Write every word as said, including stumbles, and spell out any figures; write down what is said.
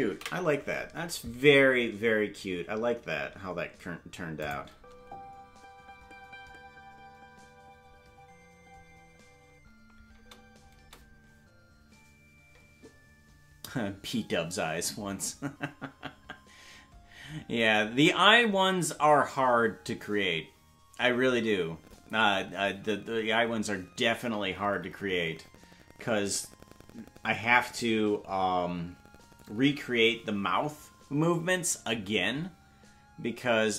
Cute. I like that. That's very, very cute. I like that, how that turned out. P-Dub's eyes once. Yeah, the eye ones are hard to create. I really do. Uh, uh, the, the eye ones are definitely hard to create. Because I have to um, recreate the mouth movements again. Because